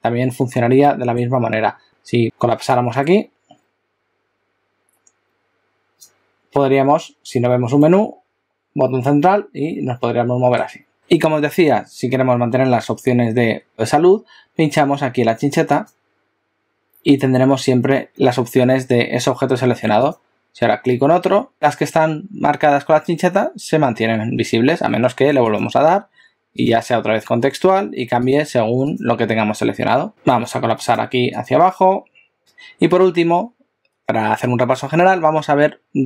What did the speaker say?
también funcionaría de la misma manera. Si colapsáramos aquí, podríamos, si no vemos un menú, botón central y nos podríamos mover así. Y como os decía, si queremos mantener las opciones de salud, pinchamos aquí en la chincheta y tendremos siempre las opciones de ese objeto seleccionado. Si ahora clico en otro, las que están marcadas con la chincheta se mantienen visibles, a menos que le volvemos a dar y ya sea otra vez contextual y cambie según lo que tengamos seleccionado. Vamos a colapsar aquí hacia abajo. Y por último, para hacer un repaso general, vamos a ver